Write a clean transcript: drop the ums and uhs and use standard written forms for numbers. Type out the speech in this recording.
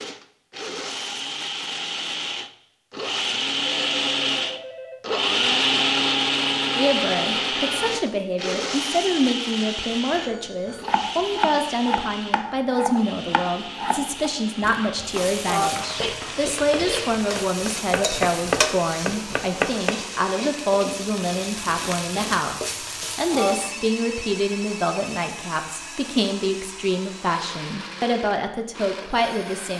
Dear bird, with such a behavior, instead of making you appear more virtuous, only draws down upon you, by those who know the world, suspicions not much to your advantage. This latest form of woman's head of hair was born, I think, out of the folds of the linen tapworn in the house, and this, being repeated in the velvet nightcaps, became the extreme of fashion. But about at the toe quite with the same